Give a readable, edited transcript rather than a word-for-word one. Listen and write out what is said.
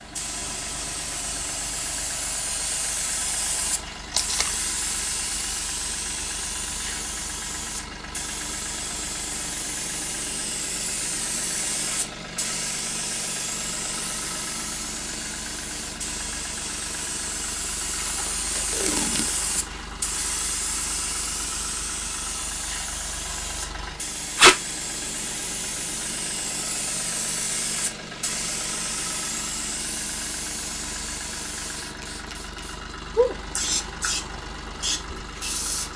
(no speech)